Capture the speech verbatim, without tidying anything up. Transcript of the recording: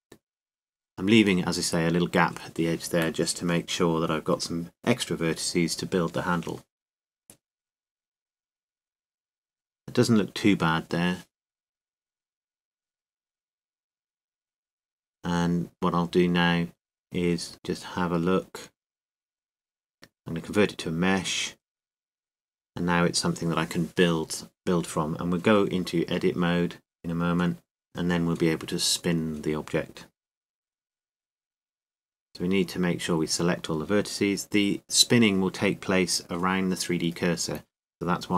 I'm leaving, as I say, a little gap at the edge there just to make sure that I've got some extra vertices to build the handle. It doesn't look too bad there. And what I'll do now is just have a look. I'm going to convert it to a mesh, and now it's something that I can build build from, and we'll go into edit mode in a moment, and then we'll be able to spin the object. So we need to make sure we select all the vertices. The spinning will take place around the three D cursor, so that's why